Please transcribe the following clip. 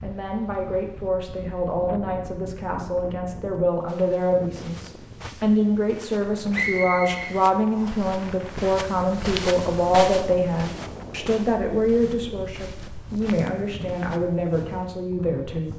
And then, by great force, they held all the knights of this castle against their will under their obeisance, and in great service and truage, robbing and killing the poor common people of all that they had. Should that it were your disworship, ye may understand I would never counsel you thereto.